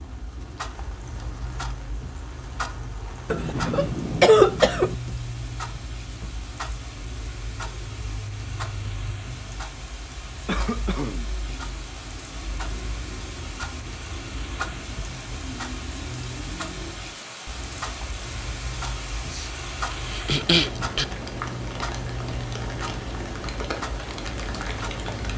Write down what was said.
(no speech)